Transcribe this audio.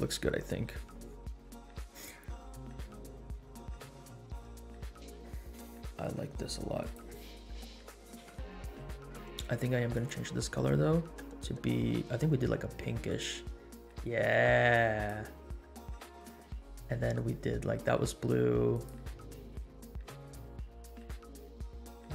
Looks good, I think. I like this a lot. I think I am gonna change this color though to be, I think we did like a pinkish. Yeah. And then we did like, that was blue.